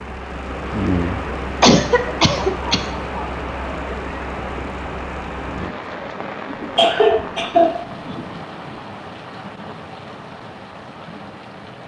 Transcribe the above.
(no speech)